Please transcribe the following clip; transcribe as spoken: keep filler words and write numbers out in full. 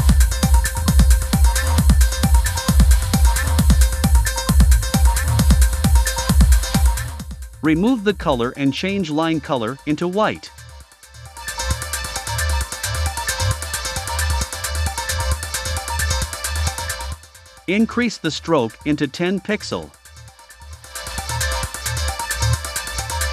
Remove the color and change line color into white. Increase the stroke into ten pixels.